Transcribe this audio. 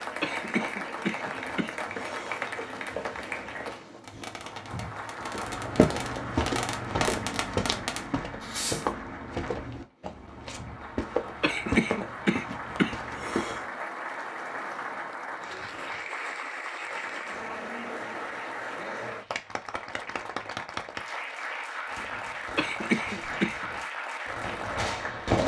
(no speech)